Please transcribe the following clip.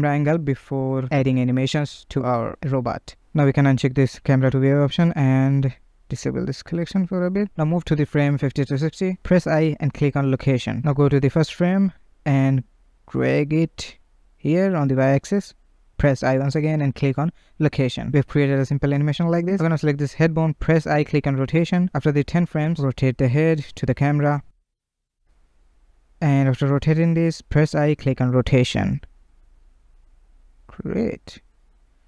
angle before adding animations to our robot. Now we can uncheck this camera to view option and disable this collection for a bit. Now move to the frame 50 to 60, press I and click on location. Now go to the first frame and drag it here on the y-axis. Press I once again and click on location. We've created a simple animation like this. I'm going to select this head bone, press I, click on rotation. After the 10 frames, rotate the head to the camera. And after rotating this, press I, click on rotation. Great.